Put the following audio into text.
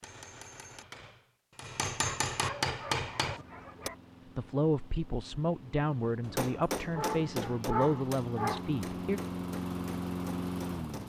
The flow of people smote downward until the upturned faces were below the level of his feet.